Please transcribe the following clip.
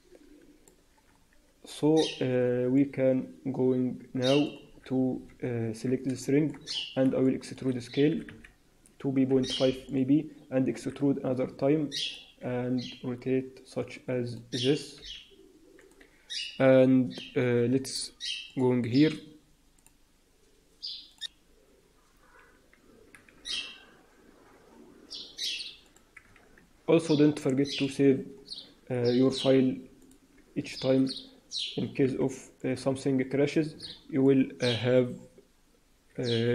So we can going now to select the string, and I will extrude the scale to B.5 maybe, and extrude another time and rotate such as this. And let's going here, also don't forget to save your file each time. In case of something crashes, you will have